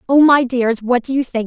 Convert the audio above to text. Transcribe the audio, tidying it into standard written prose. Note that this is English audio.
Oh my dears, what do you think?